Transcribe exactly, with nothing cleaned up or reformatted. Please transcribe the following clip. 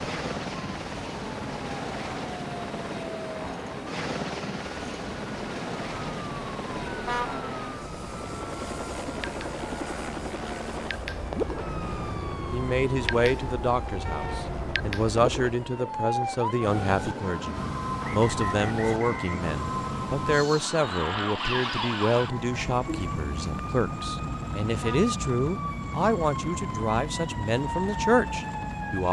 He made his way to the doctor's house and was ushered into the presence of the unhappy clergy. Most of them were working men, but there were several who appeared to be well-to-do shopkeepers and clerks. And if it is true, I want you to drive such men from the church.